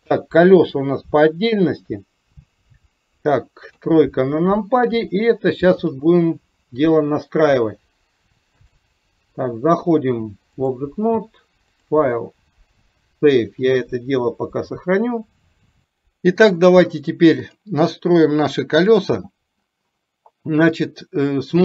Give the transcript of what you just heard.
Так, колеса у нас по отдельности. Так, тройка на нампаде. И это сейчас вот будем дело настраивать. Так, заходим в Object Mode. Файл. Save. Я это дело пока сохраню. Итак, давайте теперь настроим наши колеса. Значит, смотрим.